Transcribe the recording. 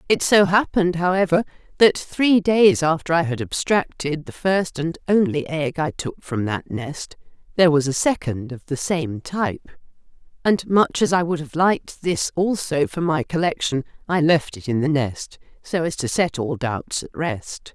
It so happened, however, that 3 days after I had abstracted the first and only egg I took from that nest, there was a second of the same type. And much as I would have liked this also for my collection, I left it in the nest, so as to set all doubts at rest.